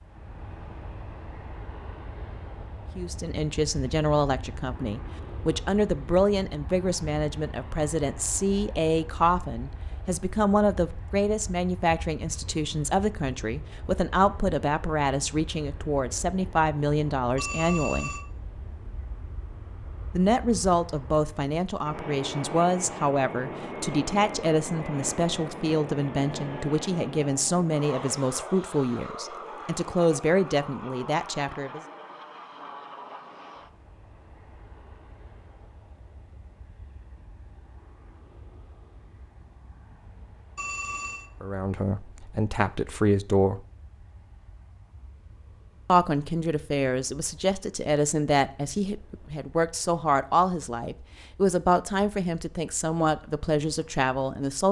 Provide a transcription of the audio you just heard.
Houston interests in the General Electric Company, which under the brilliant and vigorous management of President C.A. Coffin has become one of the greatest manufacturing institutions of the country, with an output of apparatus reaching towards $75 million annually. The net result of both financial operations was, however, to detach Edison from the special field of invention to which he had given so many of his most fruitful years, and to close very definitely that chapter of his around her and tapped at Freya's door. Talk on kindred affairs, it was suggested to Edison that, as he had worked so hard all his life, it was about time for him to think somewhat of the pleasures of travel and the social